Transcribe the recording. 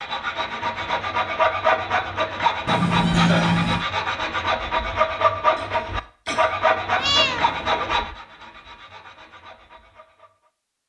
(no speech)